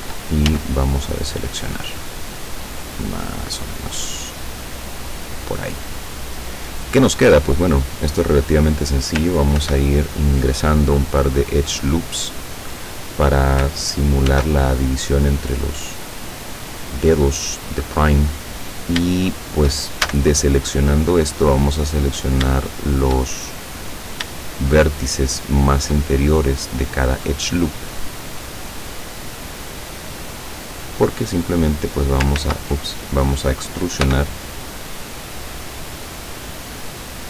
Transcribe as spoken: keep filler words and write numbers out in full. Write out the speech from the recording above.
y vamos a deseleccionar más o menos por ahí. ¿Qué nos queda? Pues bueno, esto es relativamente sencillo. Vamos a ir ingresando un par de edge loops para simular la división entre los dedos de Prime, y pues deseleccionando esto vamos a seleccionar los vértices más inferiores de cada edge loop, porque simplemente pues vamos a ups, vamos a extrusionar